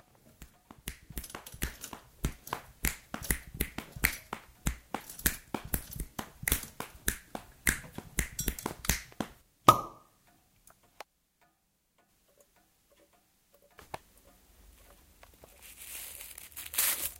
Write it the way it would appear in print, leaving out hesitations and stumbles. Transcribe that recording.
(no speech)